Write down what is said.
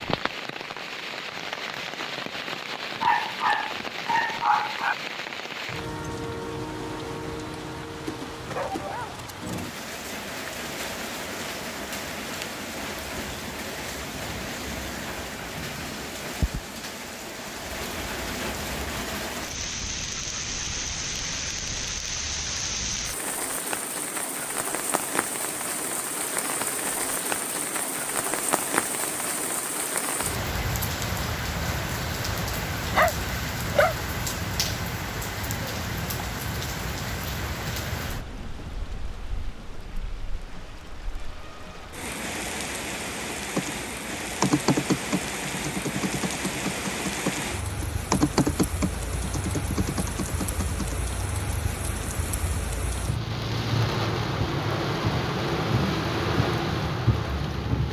(no speech)